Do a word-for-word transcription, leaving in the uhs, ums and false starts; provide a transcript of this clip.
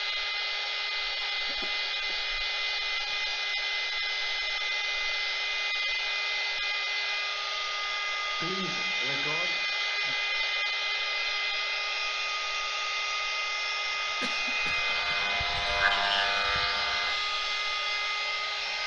Please record.